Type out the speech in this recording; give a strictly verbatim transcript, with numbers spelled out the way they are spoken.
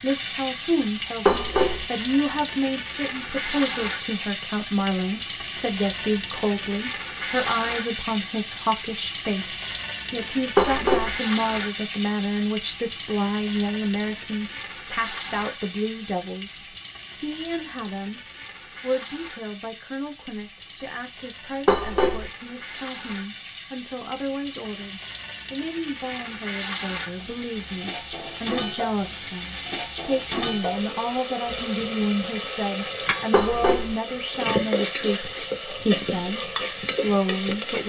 Miss Calhoun tells me that you have made certain proposals to her, Count Marlanx, said Yetive coldly, her eyes upon his hawkish face. Yetive sat back and marveled at the manner in which this blind young American cast out the blue devils. He and Haddam were detailed by Colonel Quinnox to act as private escort to Miss Calhoun until otherwise ordered. An involuntary observer, believe me, under jealous one, take me and all that I can give you in his stead, and the world never shall know the truth, he said, slowly but